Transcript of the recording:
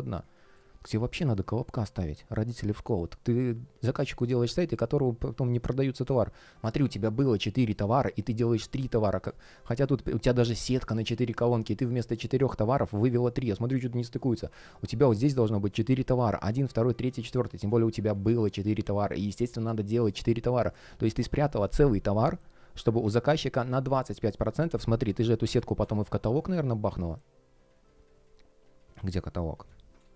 одна. Тебе вообще надо колобка ставить, родители в школу. Так ты заказчику делаешь сайты, которого потом не продается товар. Смотри, у тебя было 4 товара, и ты делаешь 3 товара. Хотя тут у тебя даже сетка на 4 колонки, и ты вместо 4 товаров вывела 3. Я смотрю, что-то не стыкуется. У тебя вот здесь должно быть 4 товара. 1, 2, 3, 4. Тем более у тебя было 4 товара. И, естественно, надо делать 4 товара. То есть ты спрятала целый товар, чтобы у заказчика на 25%, смотри, ты же эту сетку потом и в каталог, наверное, бахнула. Где каталог?